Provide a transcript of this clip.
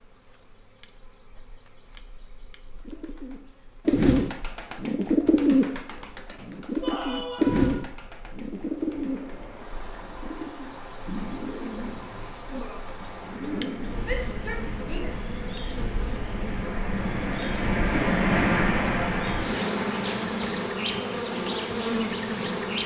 (no speech)